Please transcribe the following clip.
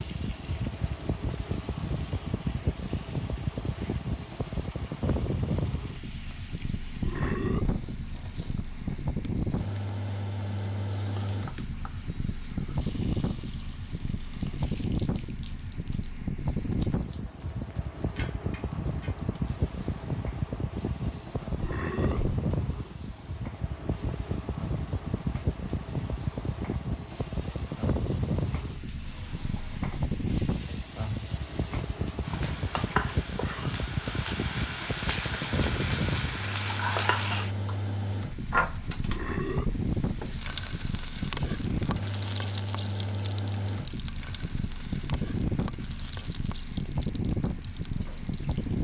(no speech)